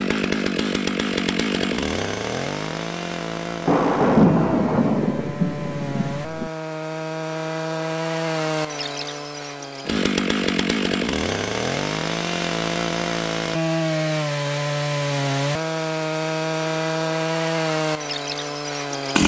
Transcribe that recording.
(no speech)